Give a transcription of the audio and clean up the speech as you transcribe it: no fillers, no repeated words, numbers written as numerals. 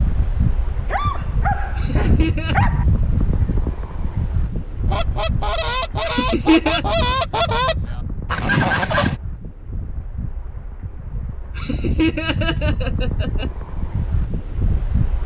(no speech)